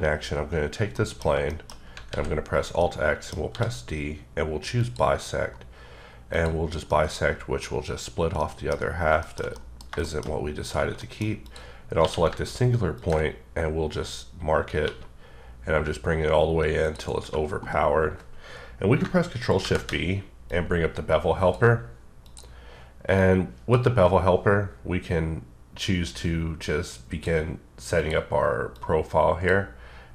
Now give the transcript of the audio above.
Action, I'm going to take this plane, and I'm going to press Alt-X, and we'll press D, and we'll choose Bisect, and we'll just bisect, which will just split off the other half that isn't what we decided to keep. And I'll select a singular point, and we'll just mark it, and I'm just bringing it all the way in until it's overpowered. And we can press Ctrl-Shift-B and bring up the bevel helper. And with the bevel helper, we can choose to just begin setting up our profile here.